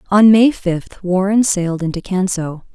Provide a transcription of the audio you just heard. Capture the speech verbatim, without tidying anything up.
On May fifth, Warren sailed into Canso,